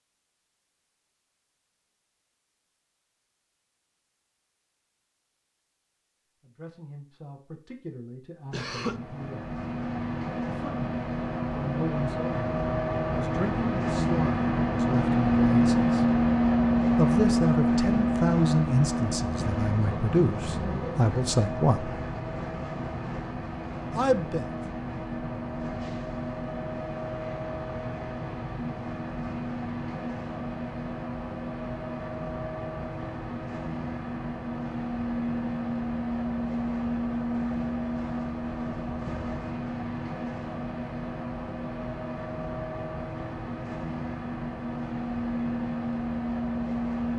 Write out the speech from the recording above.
addressing himself particularly to Attica and no one saw him, was drinking the slime that was left in the glasses. Of this, out of 10,000 instances that I might produce, I will cite one. I bet